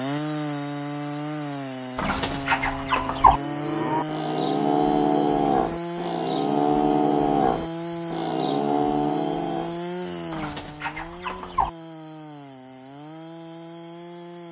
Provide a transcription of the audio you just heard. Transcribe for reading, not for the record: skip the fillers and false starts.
(no speech)